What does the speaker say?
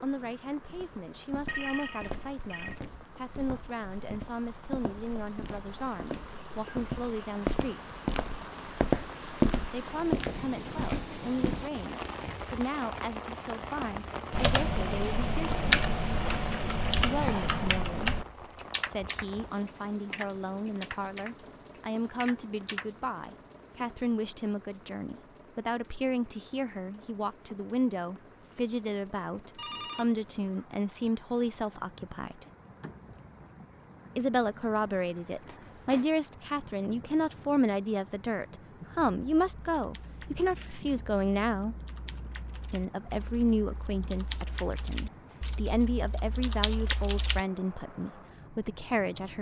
on the right-hand pavement. She must be almost out of sight now. Catherine looked round and saw Miss Tilney leaning on her brother's arm, walking slowly down the street. They promised to come at 12, only it rained; but now, as it is so fine, I daresay they will be here soon." "Well, Miss Moreland," said he, on finding her alone in the parlour, "I am come to bid you good bye." Catherine wished him a good journey. Without appearing to hear her, he walked to the window, fidgeted about, hummed a tune, and seemed wholly self-occupied. Isabella corroborated it. "My dearest Catherine, you cannot form an idea of the dirt. Come, you must go. You cannot refuse going now." Of every new acquaintance at Fullerton, the envy of every valued old friend in Putney, with a carriage at her